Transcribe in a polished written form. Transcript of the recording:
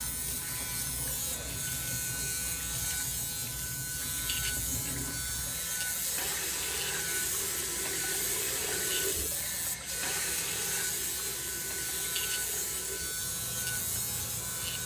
(no speech)